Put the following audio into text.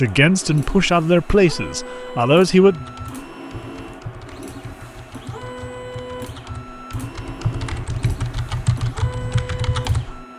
against and push out of their places. Others he would...